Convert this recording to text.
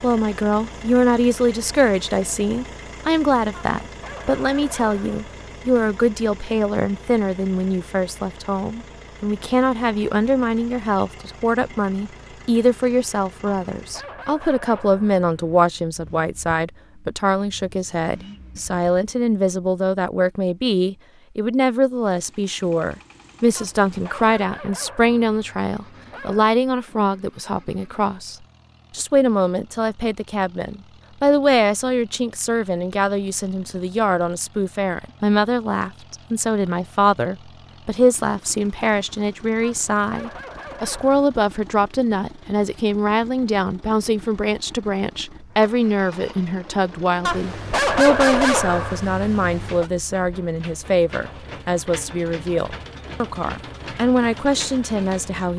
Well, my girl, you are not easily discouraged, I see. I am glad of that. But let me tell you, you are a good deal paler and thinner than when you first left home, and we cannot have you undermining your health to hoard up money, either for yourself or others. I'll put a couple of men on to watch him, said Whiteside, but Tarling shook his head. Silent and invisible though that work may be, it would nevertheless be sure. Mrs. Duncan cried out and sprang down the trail, alighting on a frog that was hopping across. Just wait a moment till I've paid the cabman. By the way, I saw your chink servant and gather you sent him to the yard on a spoof errand. My mother laughed, and so did my father, but his laugh soon perished in a dreary sigh. A squirrel above her dropped a nut, and as it came rattling down, bouncing from branch to branch, every nerve in her tugged wildly. Milburn himself was not unmindful of this argument in his favor, as was to be revealed. And when I questioned him as to how